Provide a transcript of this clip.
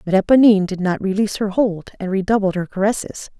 but Eponine did not release her hold and redoubled her caresses.